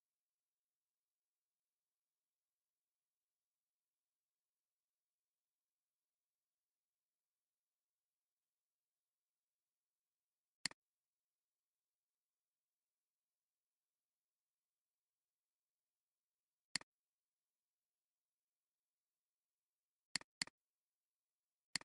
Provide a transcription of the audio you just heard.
(no speech)